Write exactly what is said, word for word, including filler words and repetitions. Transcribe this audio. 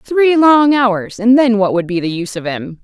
Three long hours, and then what would be the use of him?